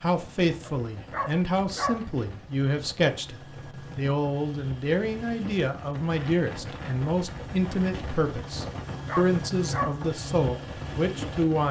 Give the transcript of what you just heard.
How faithfully and how simply you have sketched it, the old and daring idea of my dearest and most intimate purpose, utterances of the soul, which to one